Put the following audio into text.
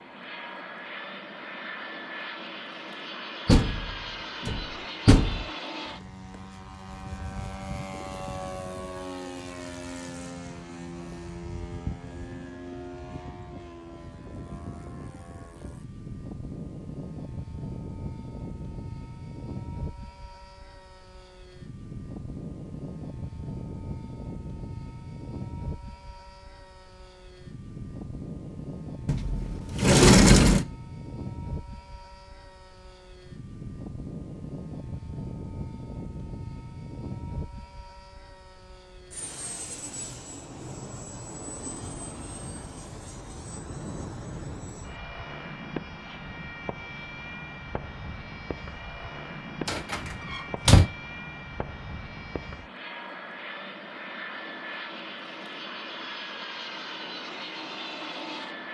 (no speech)